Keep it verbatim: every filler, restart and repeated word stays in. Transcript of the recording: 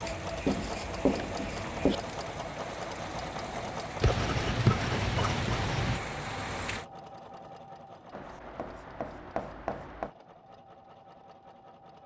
(no speech)